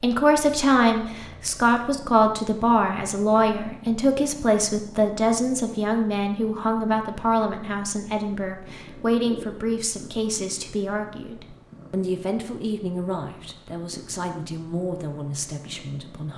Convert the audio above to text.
In course of time, Scott was called to the bar as a lawyer and took his place with the dozens of young men who hung about the Parliament House in Edinburgh, waiting for briefs of cases to be argued. When the eventful evening arrived, there was excitement in more than one establishment upon